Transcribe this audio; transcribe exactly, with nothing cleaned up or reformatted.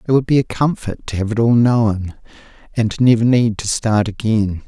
It would be a comfort to have it all known, and to never need to start again.